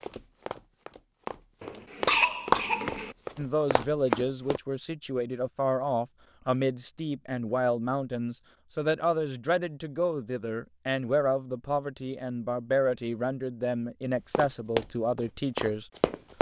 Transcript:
Those villages which were situated afar off, amid steep and wild mountains, so that others dreaded to go thither, and whereof the poverty and barbarity rendered them inaccessible to other teachers.